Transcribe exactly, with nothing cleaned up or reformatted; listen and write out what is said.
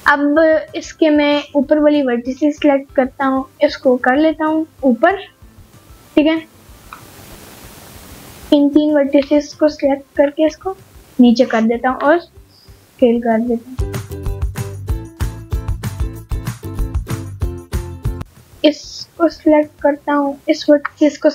अब इसके मैं ऊपर वाली वर्टिसेस सिलेक्ट करता हूँ, इसको कर लेता हूँ ऊपर, ठीक है। इन तीन वर्टिसेस को सिलेक्ट करके इसको नीचे कर देता हूँ और स्केल कर देता हूँ। इसको सिलेक्ट करता हूँ, इस वर्टिसेस को